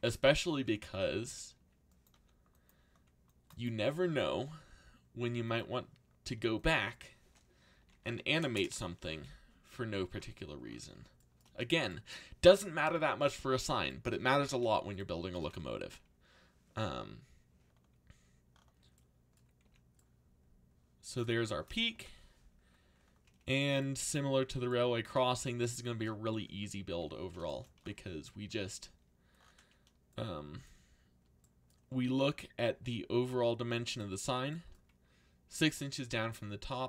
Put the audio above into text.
Especially because you never know when you might want to go back and animate something for no particular reason. Again, doesn't matter that much for a sign, but it matters a lot when you're building a locomotive. So there's our peak. And similar to the railway crossing, this is going to be a really easy build overall, because we just we look at the overall dimension of the sign, 6 inches down from the top.